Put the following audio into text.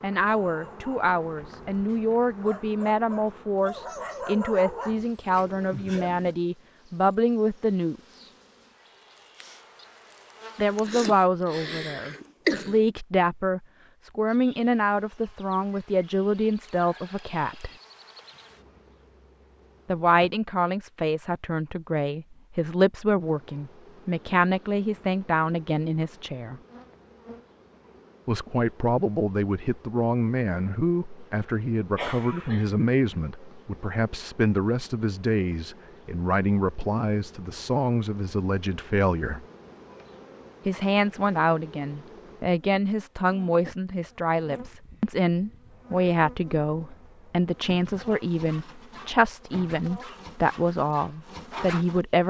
An hour, 2 hours, and New York would be metamorphosed into a seething cauldron of humanity bubbling with the news. There was the Wowzer over there, sleek, dapper, squirming in and out of the throng with the agility and stealth of a cat. The white in Carling's face had turned to gray. His lips were working. Mechanically he sank down again in his chair. It was quite probable they would hit the wrong man, who, after he had recovered from his amazement, would perhaps spend the rest of his days in writing replies to the songs of his alleged failure. His hands went out again. Again his tongue moistened his dry lips. Once in, where he had to go, and the chances were even, just even, that was all, that he would ever